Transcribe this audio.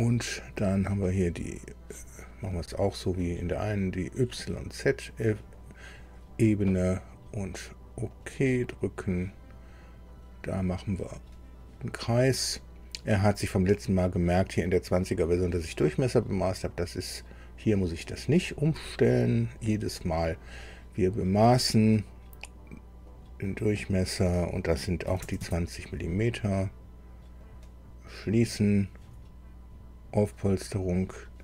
Und dann haben wir hier die, machen wir es auch so wie in der einen, die YZ-Ebene und OK drücken. Da machen wir einen Kreis. Er hat sich vom letzten Mal gemerkt, hier in der 20er Version, dass ich Durchmesser bemaßt habe. Das ist, hier muss ich das nicht umstellen. Jedes Mal wir bemaßen den Durchmesser und das sind auch die 20 mm. Schließen, Aufpolsterung